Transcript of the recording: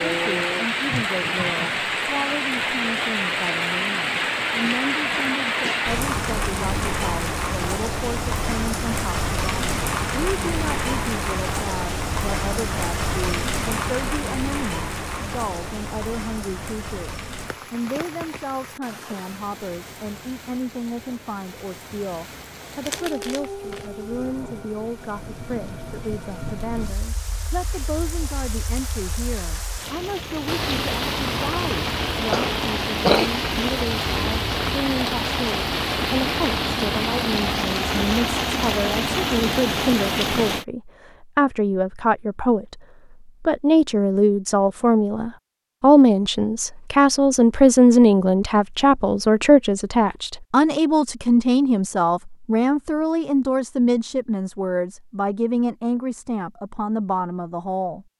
intimidate whales, swallow these tiny things by the mainland, and then descended to every step is occupied with a little force of turning from top to bottom. We do not eat these little crabs, but other crabs do, and so do anemones, gulls, and other hungry creatures. And they themselves hunt sandhoppers and eat anything they can find or steal. At the foot of Mill Street are the ruins of the old Gothic bridge that leads up to Banbury. Let the bosun guard the entry here. I must go with you to ask his side. Young people, middle-aged guys, wearing tattoos, and the heights where the lightning plays and the mists hover are certainly good timber for poetry, after you have caught your poet. But nature eludes all formula. All mansions, castles, and prisons in England have chapels or churches attached. Unable to contain himself, Ram thoroughly endorsed the midshipman's words by giving an angry stamp upon the bottom of the hole.